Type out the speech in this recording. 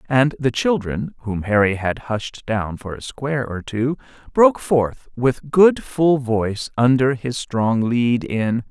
And the children, whom Harry had hushed down for a square or two, broke forth with good full voice under his strong lead in